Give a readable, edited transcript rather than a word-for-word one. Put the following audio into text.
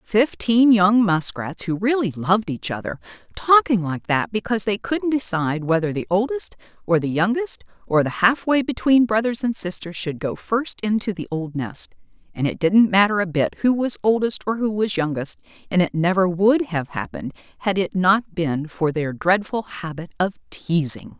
15 young muskrats who really loved each other, talking like that because they couldn't decide whether the oldest or the youngest or the halfway between brothers and sisters should go first into the old nest. And it didn't matter a bit who was oldest or who was youngest, and it never would have happened had it not been for their dreadful habit of teasing.